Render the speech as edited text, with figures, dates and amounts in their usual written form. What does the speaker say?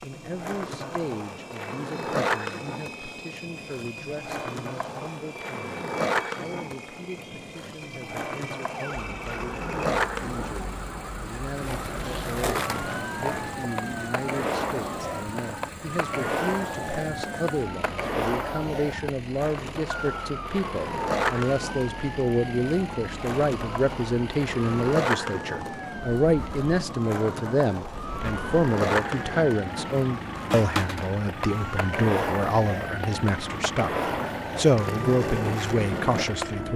In every stage of music history, we have petitioned for redress in the most humble terms. Our repeated petitions have been answered only by repeated injury, unanimous declaration of the United States of America. He has refused to pass other laws for the accommodation of large districts of people, unless those people would relinquish the right of representation in the legislature, a right inestimable to them and formidable to tyrants owned bell handle at the open door where Oliver and his master stopped. So, groping his way cautiously through